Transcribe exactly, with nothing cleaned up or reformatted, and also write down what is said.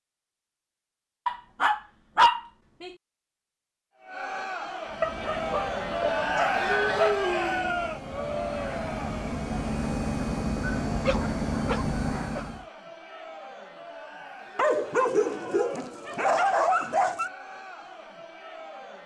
(no speech)